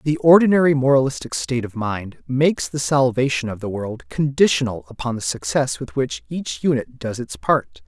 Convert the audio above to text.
The ordinary moralistic state of mind makes the salvation of the world conditional upon the success with which each unit does its part.